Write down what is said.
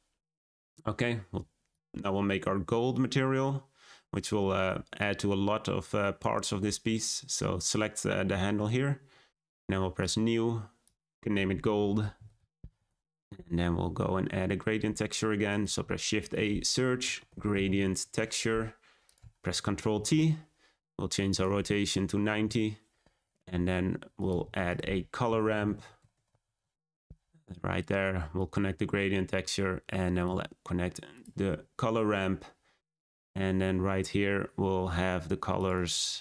Okay, well, now we'll make our gold material, which will add to a lot of parts of this piece. So select the handle here, and then we'll press new. You can name it gold. And then we'll go and add a gradient texture again. So press Shift A, search, gradient texture, press Ctrl T. We'll change our rotation to 90. And then we'll add a color ramp right there. We'll connect the gradient texture, and then we'll connect the color ramp. And then right here, we'll have the colors